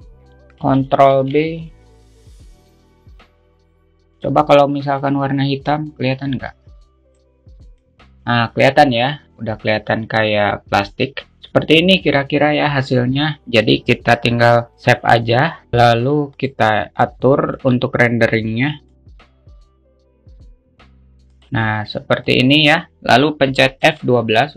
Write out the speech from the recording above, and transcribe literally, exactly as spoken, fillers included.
Ctrl B. Coba kalau misalkan warna hitam, kelihatan nggak? Nah, kelihatan ya, udah kelihatan kayak plastik. Seperti ini kira-kira ya hasilnya. Jadi kita tinggal save aja, lalu kita atur untuk renderingnya. Nah, seperti ini ya. Lalu pencet F dua belas